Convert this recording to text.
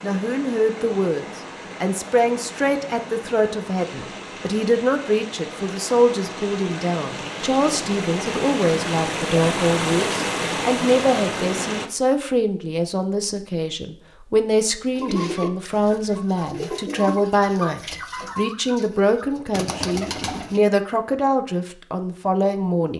Nahum heard the words and sprang straight at the throat of Haddon, but he did not reach it, for the soldiers pulled him down. Charles Stevens had always loved the dark old woods, and never had they seemed so friendly as on this occasion, when they screened him from the frowns of man to travel by night, reaching the broken country near the Crocodile Drift on the following morning.